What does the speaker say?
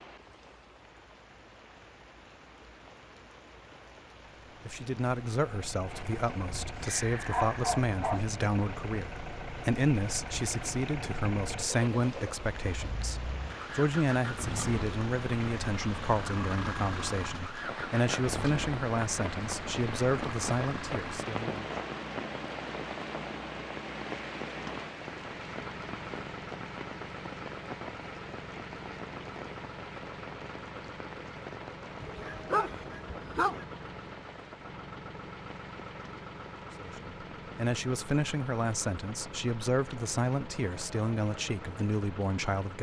If she did not exert herself to the utmost to save the thoughtless man from his downward career, and in this she succeeded to her most sanguine expectations. Georgiana had succeeded in riveting the attention of Carlton during her conversation, and as she was finishing her last sentence, she observed the silent tears stealing. And as she was finishing her last sentence, she observed the silent tears stealing down the cheek of the newly born child of God.